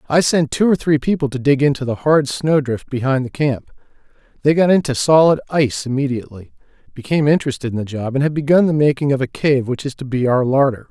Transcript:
I sent 2 or 3 people to dig into the hard snowdrift behind the camp. They got into solid ice immediately, became interested in the job, and have begun the making of a cave which is to be our larder.